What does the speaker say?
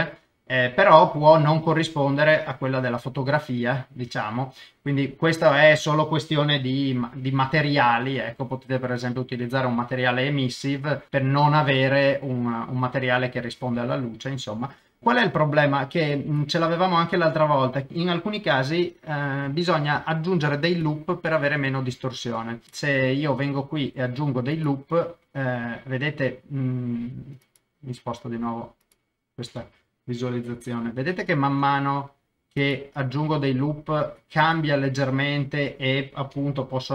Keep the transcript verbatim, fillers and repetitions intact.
eh, però può non corrispondere a quella della fotografia, diciamo. Quindi questa è solo questione di, di materiali, ecco, potete per esempio utilizzare un materiale emissive per non avere un, un materiale che risponde alla luce, insomma. Qual è il problema? Che mh, ce l'avevamo anche l'altra volta, in alcuni casi eh, bisogna aggiungere dei loop per avere meno distorsione. Se io vengo qui e aggiungo dei loop, eh, vedete, mh, mi sposto di nuovo questa visualizzazione, vedete che man mano che aggiungo dei loop cambia leggermente e appunto posso